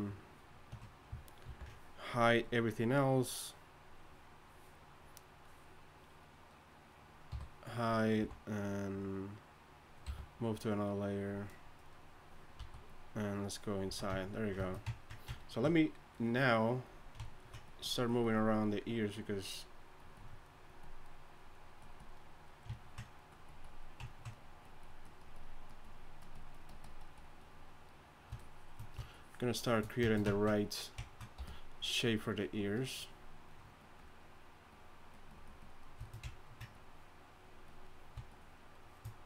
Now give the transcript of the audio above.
hide everything else. Hide and move to another layer. And let's go inside. There you go. So let me now start moving around the ears because I'm gonna start creating the right shape for the ears.